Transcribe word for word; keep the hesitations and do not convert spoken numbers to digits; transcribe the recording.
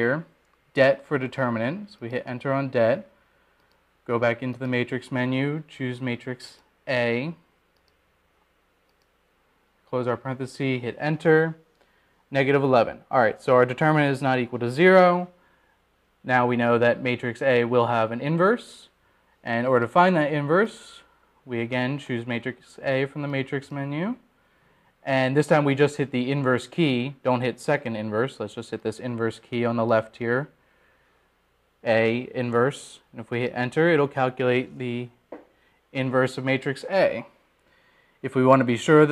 here, debt for determinant. So we hit enter on debt. Go back into the matrix menu, choose matrix A. Close our parenthesis, hit enter. Negative eleven. All right, so our determinant is not equal to zero. Now we know that matrix A will have an inverse. And in order to find that inverse, we again choose matrix A from the matrix menu. And this time we just hit the inverse key. Don't hit second inverse. Let's just hit this inverse key on the left here. A inverse. And if we hit enter, it'll calculate the inverse of matrix A. If we want to be sure that